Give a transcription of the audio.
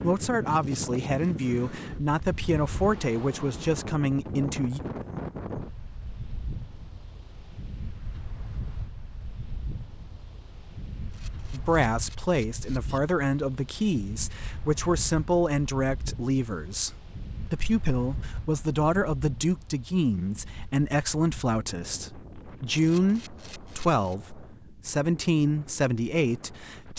Mozart obviously had in view not the pianoforte, which was just coming into brass placed in the farther end of the keys, which were simple and direct levers. The pupil was the daughter of the Duc de Guines, an excellent flautist. June 12, 1778,